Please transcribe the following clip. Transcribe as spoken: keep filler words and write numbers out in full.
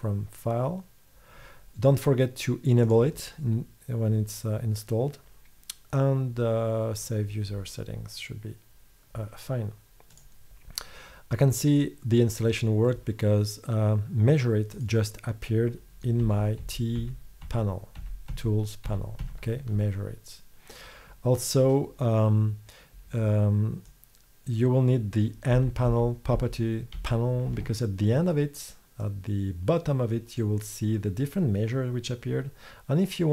from File. Don't forget to enable it in, when it's uh, installed, and uh, save user settings should be uh, fine. I can see the installation worked because uh, Measure It just appeared in my T panel, Tools panel. Okay, Measure It. Also, um, um, you will need the End panel, Property panel, because at the end of it, at the bottom of it, you will see the different measures which appeared. And if you